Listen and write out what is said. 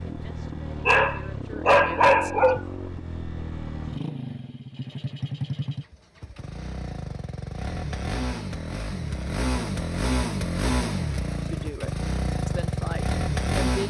to do it. It's been 5. And